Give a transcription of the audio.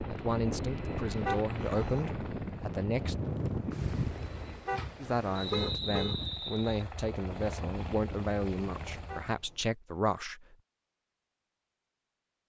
At one instant, the prison door had opened. At the next, that argument to them, when they have taken the vessel, won't avail you much. Perhaps check the rush.